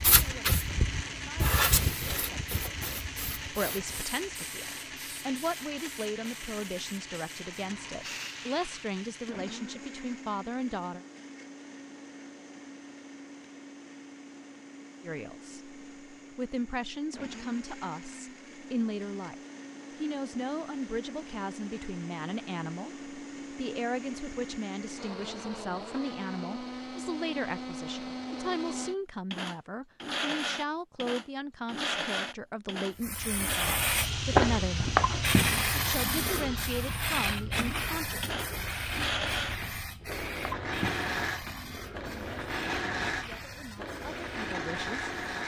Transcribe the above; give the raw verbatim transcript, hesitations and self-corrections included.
Or at least pretends to feel. And what weight is laid on the prohibitions directed against it? Less strained is the relationship between father and daughter. Materials. With impressions which come to us in later life. He knows no unbridgeable chasm between man and animal. The arrogance with which man distinguishes himself from the animal is a later acquisition. The time will soon come, however, when we shall clothe the unconscious character of the latent dream self with another one. It shall differentiate it from the unconscious one. Whether or not other people wishes